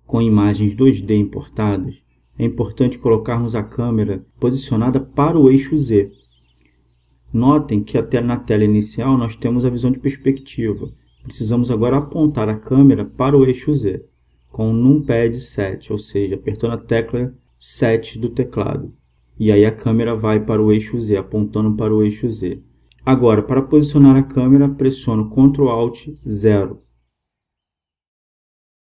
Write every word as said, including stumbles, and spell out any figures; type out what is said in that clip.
com imagens dois D importadas, é importante colocarmos a câmera posicionada para o eixo Z. Notem que até na tela inicial nós temos a visão de perspectiva. Precisamos agora apontar a câmera para o eixo Z, com o numpad sete, ou seja, apertando a tecla sete do teclado. E aí a câmera vai para o eixo Z, apontando para o eixo Z. Agora, para posicionar a câmera, pressiono control alt zero.